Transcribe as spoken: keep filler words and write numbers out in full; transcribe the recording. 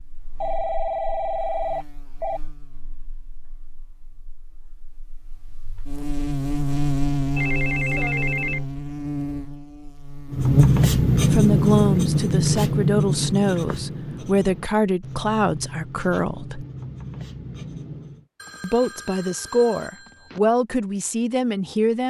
From the glooms to the sacerdotal snows, where the carded clouds are curled. Boats by the score, well could we see them and hear them.